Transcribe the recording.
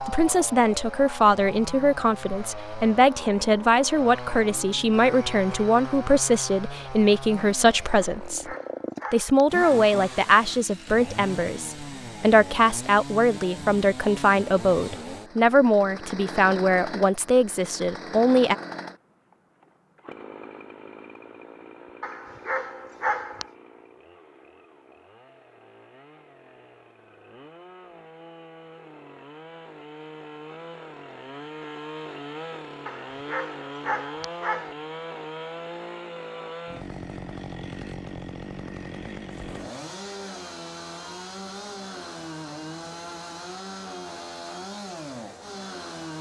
The princess then took her father into her confidence and begged him to advise her what courtesy she might return to one who persisted in making her such presents. They smolder away like the ashes of burnt embers, and are cast outwardly from their confined abode, never more to be found where once they existed, only